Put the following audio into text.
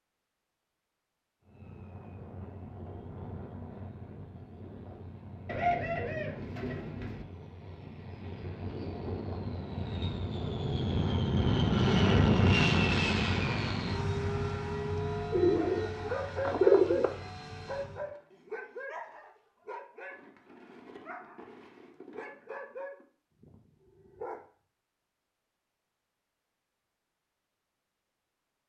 (no speech)